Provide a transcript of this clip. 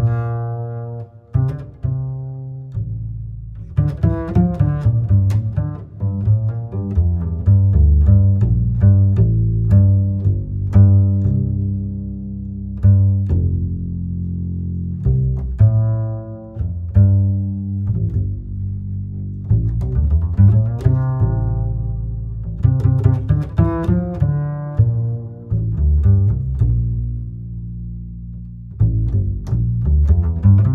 (no speech)